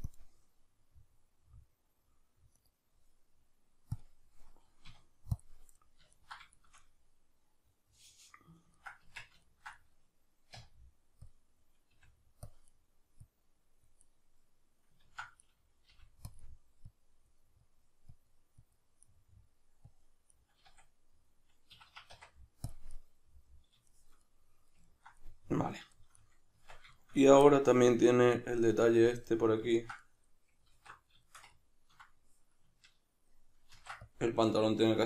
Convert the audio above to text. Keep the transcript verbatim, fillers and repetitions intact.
Vale. Y ahora también tiene el detalle este por aquí. El pantalón tiene que